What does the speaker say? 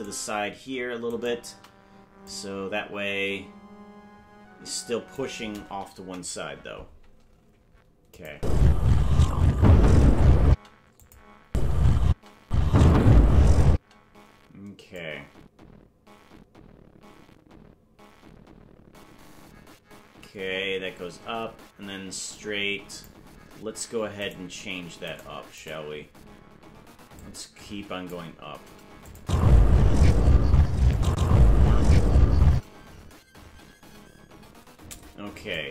to the side here a little bit, so that way it's still pushing off to one side though. Okay. Okay. Okay, that goes up and then straight. Let's go ahead and change that up, shall we? Let's keep on going up. Okay.